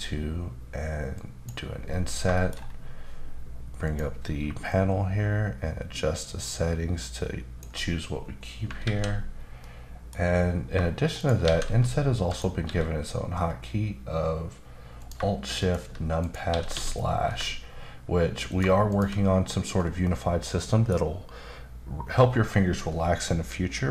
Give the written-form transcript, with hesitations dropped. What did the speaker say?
2 and do an inset. Bring up the panel here and adjust the settings to choose what we keep here. And in addition to that, inset has also been given its own hotkey of Alt-Shift Numpad /, which we are working on some sort of unified system that'll help your fingers relax in the future.